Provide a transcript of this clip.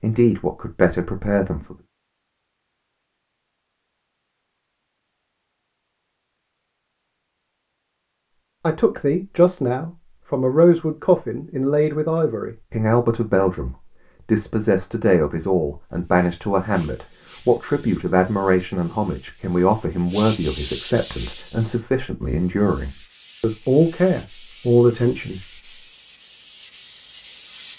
Indeed, what could better prepare them for the I took thee, just now, from a rosewood coffin inlaid with ivory. King Albert of Belgium, dispossessed today of his all, and banished to a hamlet, what tribute of admiration and homage can we offer him worthy of his acceptance, and sufficiently enduring? With all care, all attention.